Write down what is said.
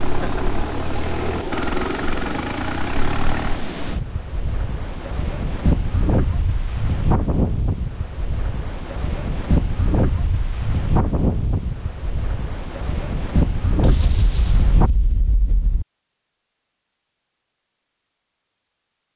(no speech)